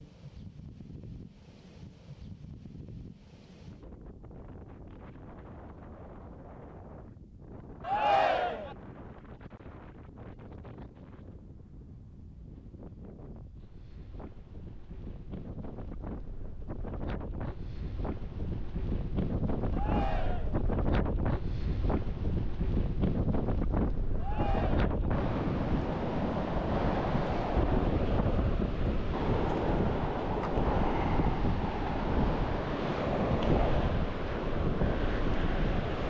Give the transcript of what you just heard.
(no speech)